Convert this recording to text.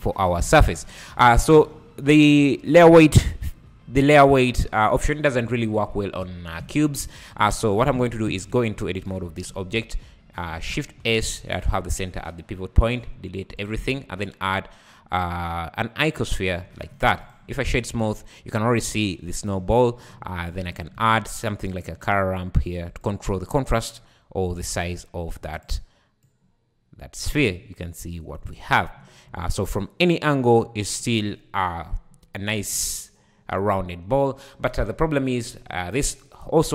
for our surface. So the layer weight option doesn't really work well on cubes. So what I'm going to do is go into edit mode of this object, shift S to have the center at the pivot point, delete everything, and then add an icosphere like that. If I shade smooth, you can already see the snowball. Then I can add something like a color ramp here to control the contrast or the size of that sphere. You can see what we have. So from any angle, it's still a nice rounded ball. But the problem is this also